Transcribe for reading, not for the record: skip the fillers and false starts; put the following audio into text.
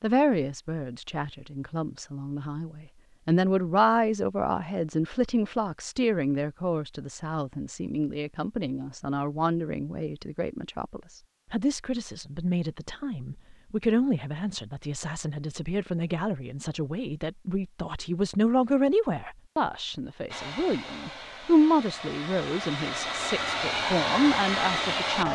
The various birds chattered in clumps along the highway, and then would rise over our heads in flitting flocks, steering their course to the south and seemingly accompanying us on our wandering way to the great metropolis. Had this criticism been made at the time, we could only have answered that the assassin had disappeared from the gallery in such a way that we thought he was no longer anywhere. Flush in the face of William, who modestly rose in his 6-foot form and asked if the chime